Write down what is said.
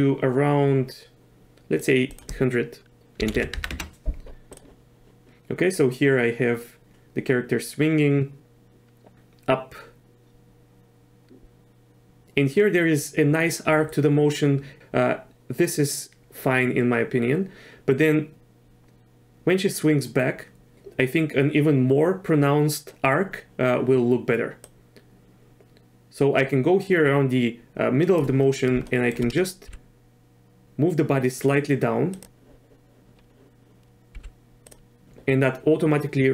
around, let's say 110. Okay, so here I have the character swinging up. And here there is a nice arc to the motion. This is fine in my opinion. But then when she swings back, I think an even more pronounced arc will look better. So I can go here around the middle of the motion and I can just move the body slightly down. And that automatically